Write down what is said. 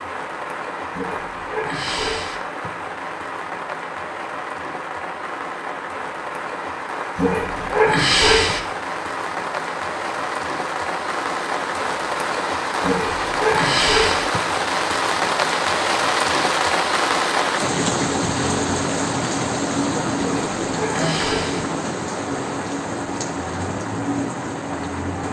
(no speech)